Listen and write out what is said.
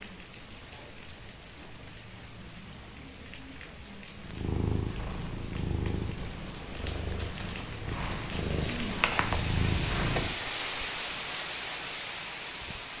(no speech)